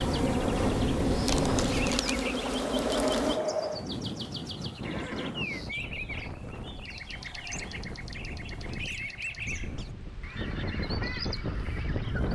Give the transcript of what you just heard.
(no speech)